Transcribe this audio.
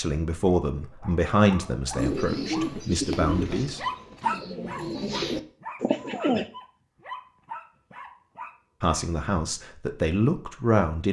whistling before them and behind them as they approached. Mr. Bounderby's, passing the house, that they looked round